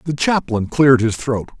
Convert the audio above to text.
The chaplain cleared his throat.